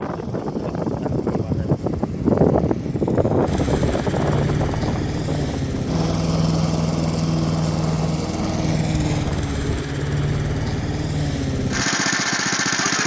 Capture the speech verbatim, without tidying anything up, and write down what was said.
(no speech)